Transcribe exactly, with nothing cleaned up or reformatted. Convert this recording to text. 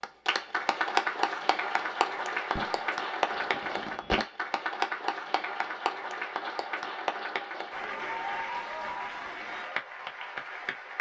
(no speech)